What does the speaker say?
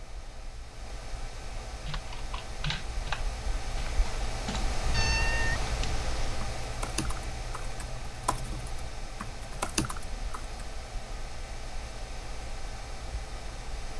(no speech)